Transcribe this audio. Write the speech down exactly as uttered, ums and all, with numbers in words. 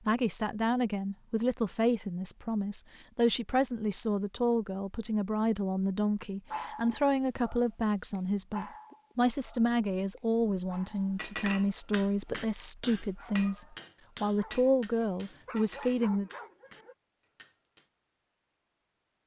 Maggie sat down again, with little faith in this promise, though she presently saw the tall girl putting a bridle on the donkey, and throwing a couple of bags on his back. My sister Maggie is always wanting to tell me stories, but they're stupid things, while the tall girl, who was feeding the